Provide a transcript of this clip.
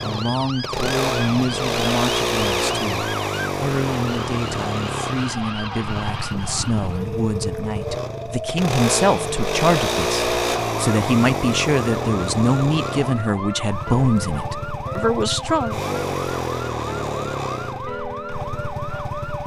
A long, cold, and miserable march it was, too. Early in the daytime, freezing in our bivouacs in the snow and woods at night. The king himself took charge of this, so that he might be sure that there was no meat given her which had bones in it. The river was strong.